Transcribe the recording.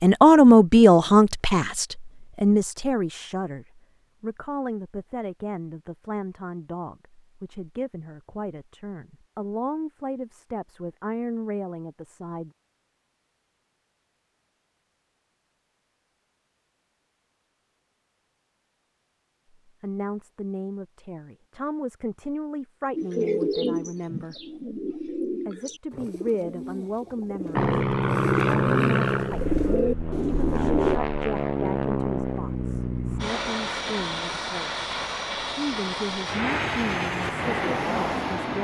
An automobile honked past, and Miss Terry shuddered, recalling the pathetic end of the Flanton dog, which had given her quite a turn. A long flight of steps with iron railing at the side. Announced the name of Terry. Tom was continually frightening me with it, I remember, as if to be rid of unwelcome memories. Even as he shot Jack back into his box, snapping the string with a place, even to his new being and his sister's box was